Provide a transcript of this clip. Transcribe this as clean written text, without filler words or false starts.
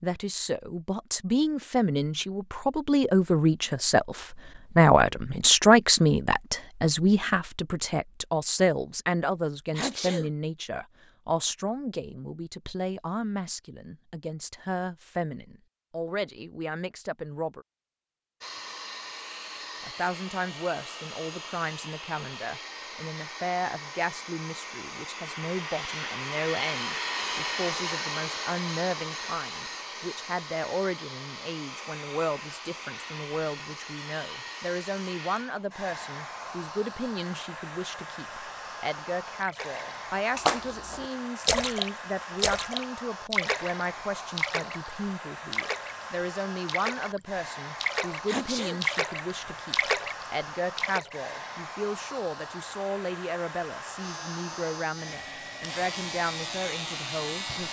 That is so, but being feminine, she will probably overreach herself. Now, Adam, it strikes me that, as we have to protect ourselves and others against feminine nature, our strong game will be to play our masculine against her feminine. Already, we are mixed up in robbery. 1,000 times worse than all the crimes in the calendar, in an affair of ghastly mystery which has no bottom and no end, with forces of the most unnerving kind, which had their origin in an age when the world was different from the world which we know. There is only one other person whose good opinion she could wish to keep, Edgar Caswell. I ask because it seems to me that we are coming to a point where my questions might be painful to you. There is only one other person whose good opinion she could wish to keep, Edgar Caswell. You feel sure that you saw Lady Arabella seize the Negro round the neck and drag him down with her into the hole?